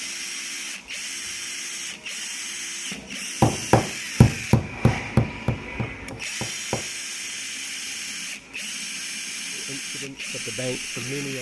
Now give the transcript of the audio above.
Incidents of the bank for many